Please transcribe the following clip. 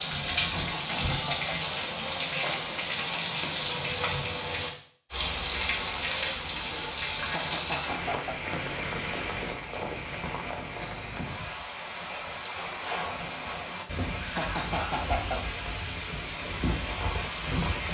(no speech)